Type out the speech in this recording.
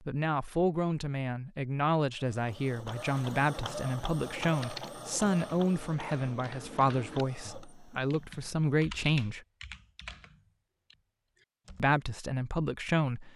but now full grown to man, acknowledged as I hear by John the Baptist and in public shown, son owned from heaven by his Father's voice, I looked for some great change. Baptist and in public shown,